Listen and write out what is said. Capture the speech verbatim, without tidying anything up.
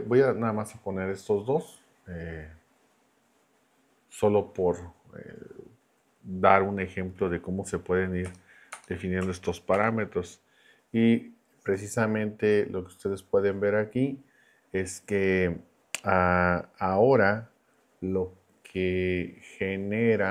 Voy a nada más a poner estos dos, eh, solo por eh, dar un ejemplo de cómo se pueden ir definiendo estos parámetros. Y precisamente lo que ustedes pueden ver aquí es que uh, ahora lo que genera